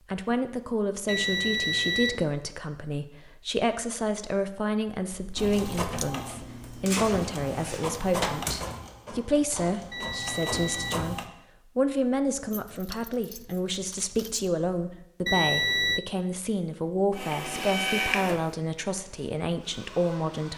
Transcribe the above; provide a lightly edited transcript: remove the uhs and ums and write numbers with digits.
And when at the call of social duty she did go into company, she exercised a refining and subduing influence, involuntary as it was potent. "If you please, sir," she said to Mr. John, "one of your men has come up from Padley and wishes to speak to you alone." The bay became the scene of a warfare scarcely paralleled in atrocity in ancient or modern